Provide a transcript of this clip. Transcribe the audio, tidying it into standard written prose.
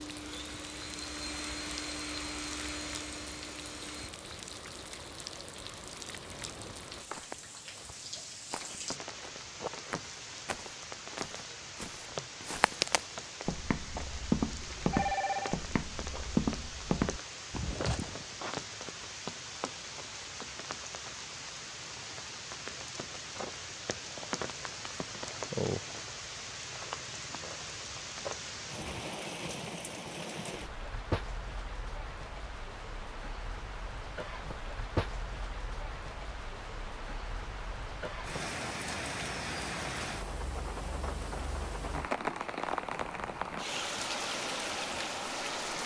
(no speech)